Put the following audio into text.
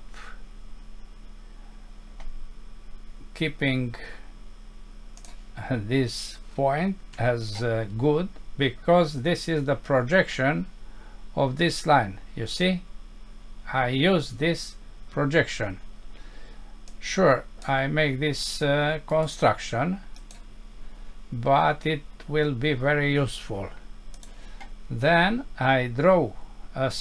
keeping this point as good, because this is the projection of this line. You see, I use this projection. Sure, I make this construction, but it will be very useful. Then I draw a